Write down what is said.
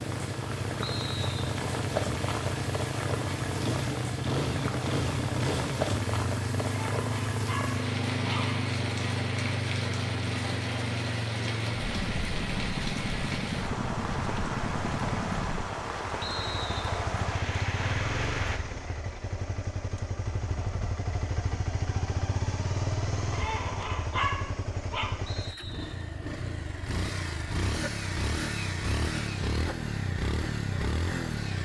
(no speech)